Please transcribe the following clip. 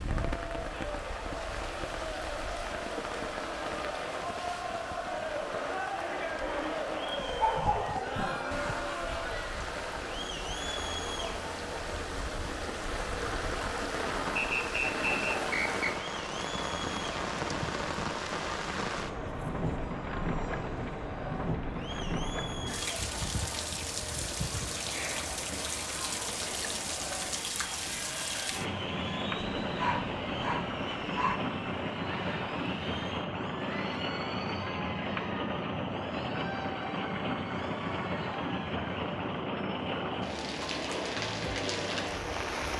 (no speech)